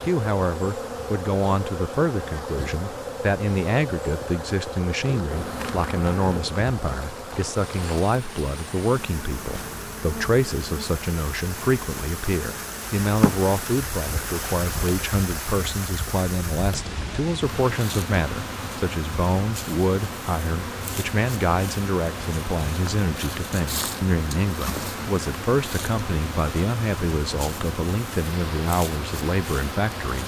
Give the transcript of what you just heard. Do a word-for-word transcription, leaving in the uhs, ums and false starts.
Q, however, would go on to the further conclusion that in the aggregate the existing machinery, like an enormous vampire, is sucking the lifeblood of the working people, though traces of such a notion frequently appear. The amount of raw food product required for each hundred persons is quite inelastic. Tools are portions of matter, such as bones, wood, iron, which man guides and directs in applying his energy to things. New England was at first accompanied by the unhappy result of a lengthening of the hours of labor in factories,